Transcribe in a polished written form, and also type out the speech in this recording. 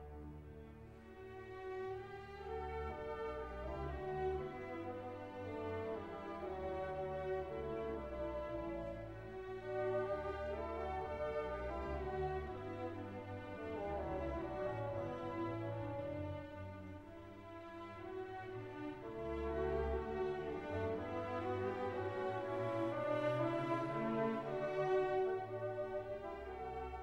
(no speech)